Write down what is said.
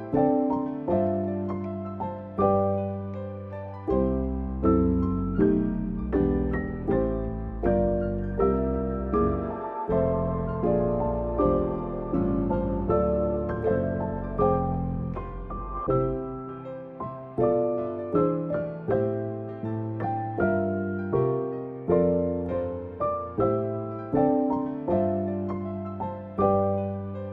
(no speech)